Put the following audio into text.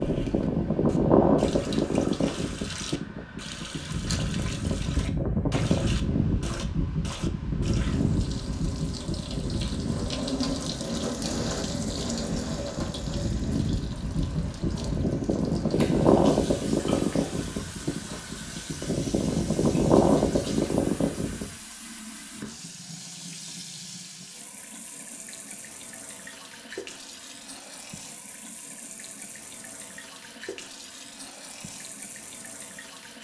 (no speech)